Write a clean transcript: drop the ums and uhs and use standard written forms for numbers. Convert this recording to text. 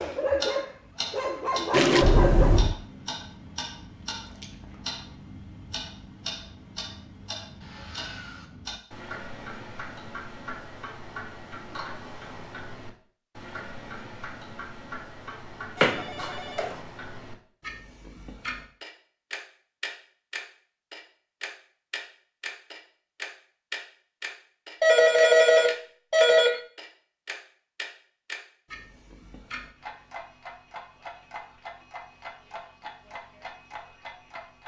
(no speech)